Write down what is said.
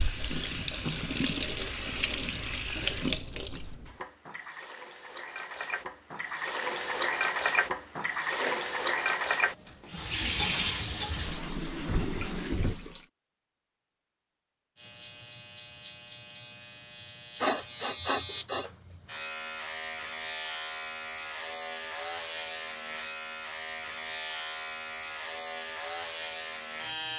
(no speech)